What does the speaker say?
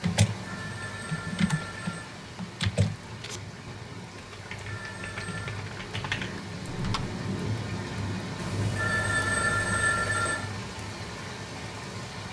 (no speech)